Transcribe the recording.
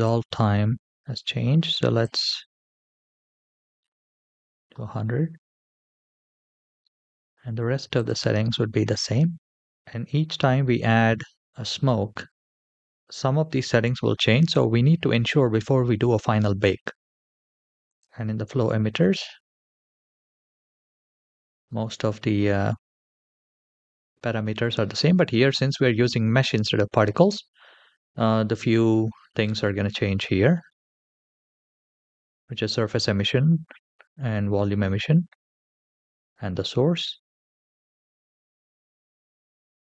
Resolve time has changed, so let's do 100. And the rest of the settings would be the same. And each time we add a smoke, some of these settings will change, so we need to ensure before we do a final bake. And in the flow emitters, most of the parameters are the same, but here, since we're using mesh instead of particles, the few things are going to change here, which is surface emission and volume emission and the source.